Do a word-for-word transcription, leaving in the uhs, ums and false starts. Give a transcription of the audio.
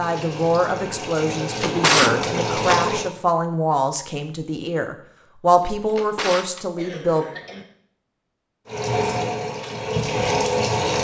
Outside, the roar of explosions could be heard, and the crash of falling walls came to the ear, while people were forced to leave buildings.